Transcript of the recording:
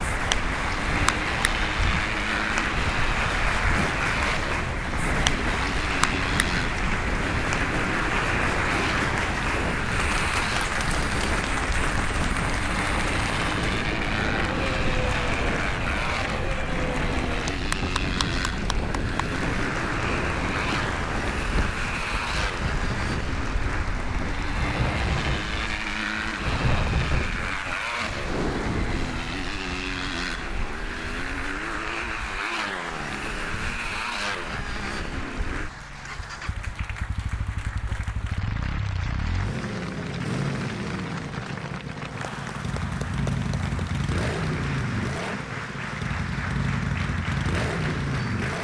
(no speech)